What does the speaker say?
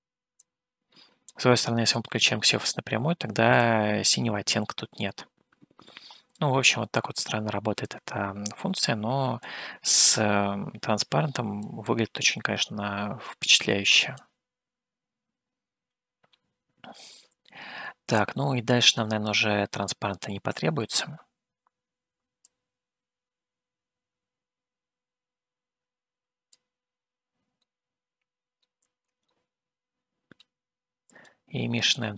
С другой стороны, если мы подключаем Xeophus напрямую, тогда синего оттенка тут нет. Ну, в общем, вот так вот странно работает эта функция, но с транспарентом выглядит очень, конечно, впечатляюще. Так, ну и дальше нам, наверное, уже транспарента не потребуется. И Миша, наверное,